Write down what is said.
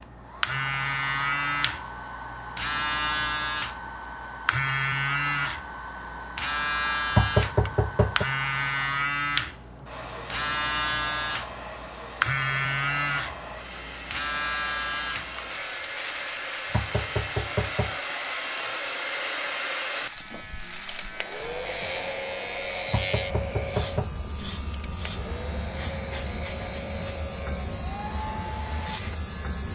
(no speech)